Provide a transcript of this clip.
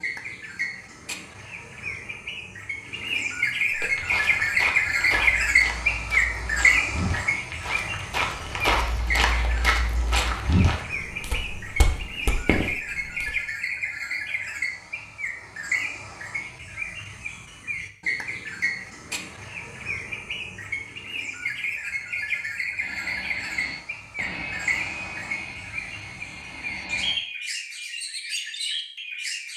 (no speech)